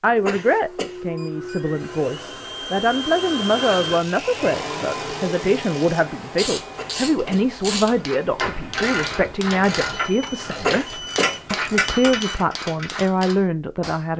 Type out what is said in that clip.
I regret, came the sibilant voice. That unpleasant muzzle were necessary, but hesitation would have been fatal. Have you any sort of idea, Dr. Petrie, respecting the identity of the sender? It was clear of the platforms ere I learned that I had